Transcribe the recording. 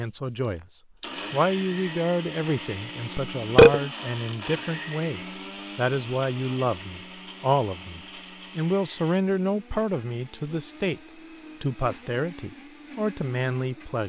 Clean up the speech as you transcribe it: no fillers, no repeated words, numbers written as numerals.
and so joyous? Why you regard everything in such a large and indifferent way? That is why you love me, all of me, and will surrender no part of me to the state, to posterity, or to manly pleasure.